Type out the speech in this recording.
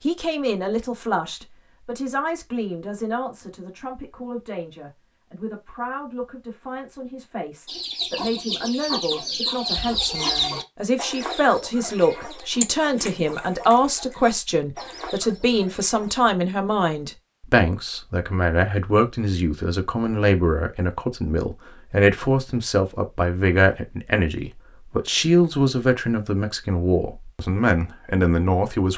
He came in a little flushed, but his eyes gleamed as in answer to the trumpet call of danger, and with a proud look of defiance on his face that made him a noble if not a handsome man. As if she felt his look, she turned to him and asked a question that had been for some time in her mind. Banks, the commander, had worked in his youth as a common labourer in a cotton mill, and had forced himself up by vigour and energy. But Shields was a veteran of the Mexican War. Men, and in the North he was